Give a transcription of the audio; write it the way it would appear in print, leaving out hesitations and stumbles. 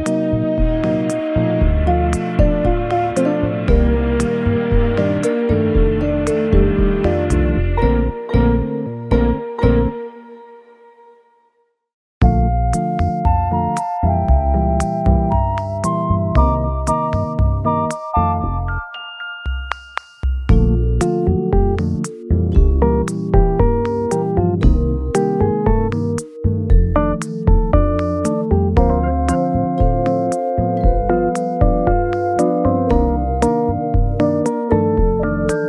(no speech)